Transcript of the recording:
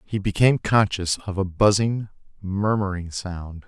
he became conscious of a buzzing, murmuring sound